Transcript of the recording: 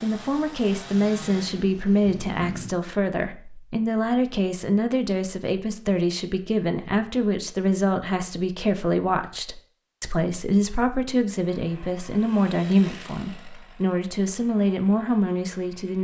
In the former case, the medicine should be permitted to act still further. In the latter case, another dose of Apis 30 should be given, after which the result has to be carefully watched. In this place, it is proper to exhibit Apis in a more dynamic form, in order to assimilate it more harmoniously to the